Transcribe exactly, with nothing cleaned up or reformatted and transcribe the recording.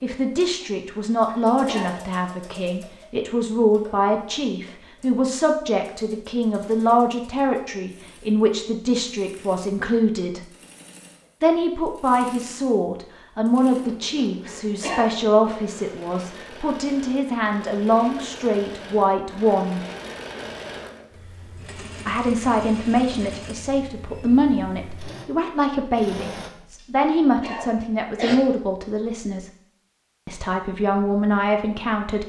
If the district was not large enough to have a king, it was ruled by a chief, who was subject to the king of the larger territory in which the district was included. Then he put by his sword, and one of the chiefs, whose special office it was, put into his hand a long, straight, white wand. I had inside information that it was safe to put the money on it. You act like a baby. Then he muttered something that was inaudible to the listeners. This type of young woman I have encountered.